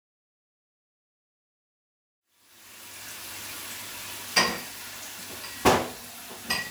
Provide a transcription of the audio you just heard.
(no speech)